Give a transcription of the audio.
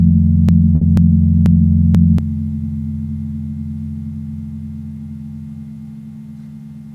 (no speech)